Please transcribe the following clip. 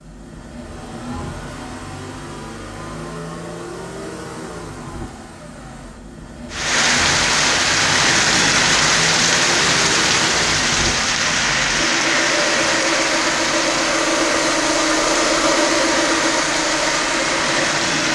(no speech)